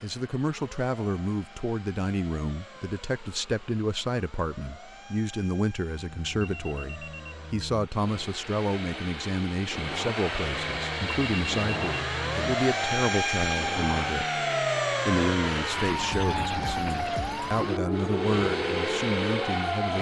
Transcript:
As the commercial traveler moved toward the dining room, the detective stepped into a side apartment, used in the winter as a conservatory. He saw Thomas Ostrello make an examination of several places, including the sideboard. It will be a terrible trial for Margaret. And the young man's face showed his concern. Out without another word, and soon moved in the head of the